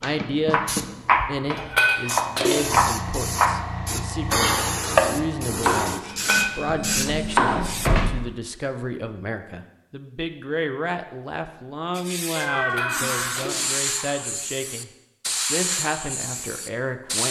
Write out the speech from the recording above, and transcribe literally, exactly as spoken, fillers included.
idea in it is big importance, secret, reasonable, broad connections to the discovery of America. The big gray rat laughed long and loud until his gray sides were shaking. This happened after Eric went